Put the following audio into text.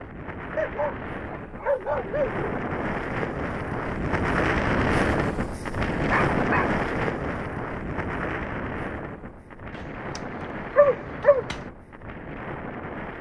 (no speech)